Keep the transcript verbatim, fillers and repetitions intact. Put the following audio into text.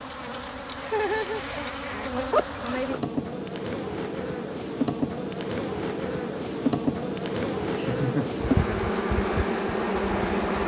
Or maybe